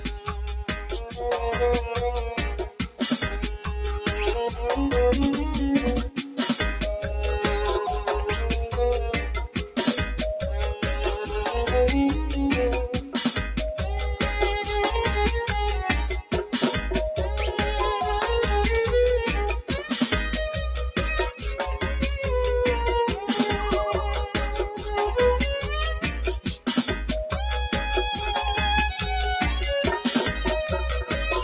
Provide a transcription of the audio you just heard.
(no speech)